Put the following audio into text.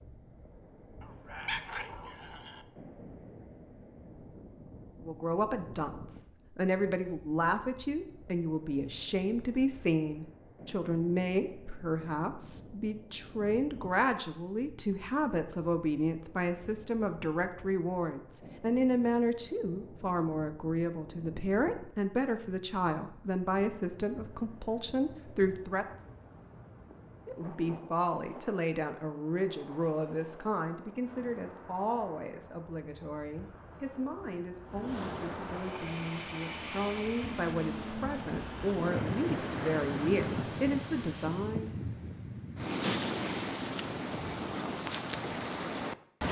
You will grow up a dunce, and everybody will laugh at you, and you will be ashamed to be seen. Children may, perhaps, be trained gradually to habits of obedience by a system of direct rewards, and in a manner, too, far more agreeable to the parent and better for the child than by a system of compulsion through threats. It would be folly to lay down a rigid rule of this kind to be considered as always obligatory. His mind is only capable of being influenced strongly by what is present, or at least very near. It is the design